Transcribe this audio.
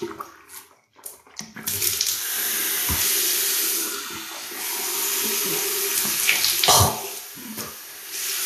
(no speech)